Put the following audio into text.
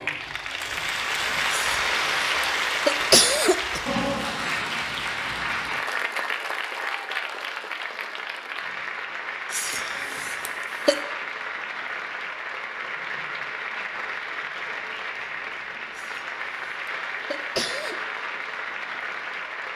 (no speech)